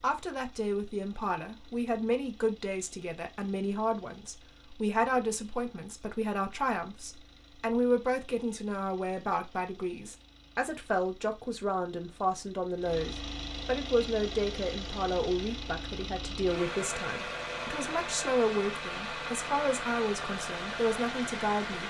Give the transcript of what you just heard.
After that day with the Impala, we had many good days together and many hard ones. We had our disappointments, but we had our triumphs, and we were both getting to know our way about by degrees. As it fell, Jock was round and fastened on the nose, but it was no Dacre, Impala or Reetbuck that he had to deal with this time. It was much slower working. As far as I was concerned, there was nothing to guide me,